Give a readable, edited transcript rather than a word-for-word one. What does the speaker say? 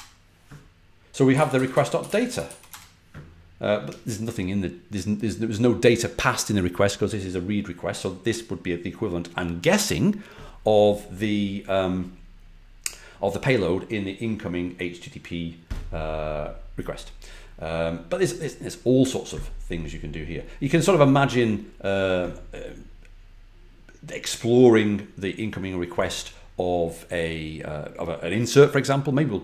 So we have the request.data. But there's nothing in the, there's no data passed in the request because this is a read request. So this would be the equivalent, I'm guessing, of the payload in the incoming HTTP request. But there's all sorts of things you can do here. You can sort of imagine exploring the incoming request of an insert, for example. Maybe we'll